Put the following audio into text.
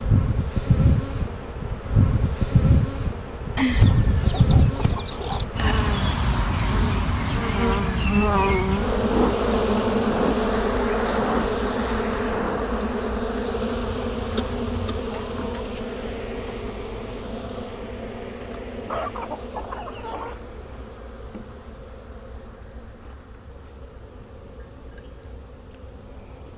(no speech)